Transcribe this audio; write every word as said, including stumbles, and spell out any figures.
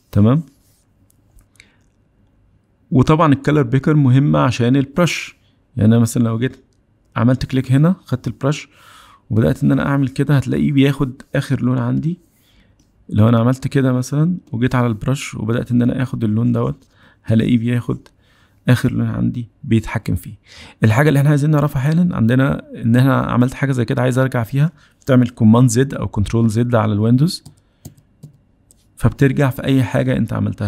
تمام. وطبعا الكالر بيكر مهمة عشان البرش. يعني انا مثلا لو جيت عملت كليك هنا خدت البرش وبدأت ان انا اعمل كده هتلاقيه بياخد اخر لون عندي. لو انا عملت كده مثلا وجيت على البرش وبدأت ان انا اخد اللون دوت هلاقيه بياخد اخر لون عندي بيتحكم فيه. الحاجة اللي احنا عايزين نعرفها حالا عندنا ان انا عملت حاجة زي كده عايز ارجع فيها، بتعمل كوماند زد او كنترول زد على الويندوز فبترجع في اي حاجة انت عملتها.